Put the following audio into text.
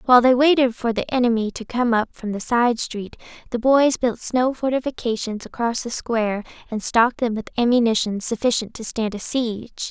While they waited for the enemy to come up from the side street, the boys built snow fortifications across the square and stocked them with ammunition sufficient to stand a siege.